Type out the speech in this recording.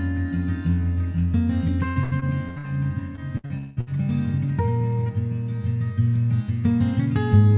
(no speech)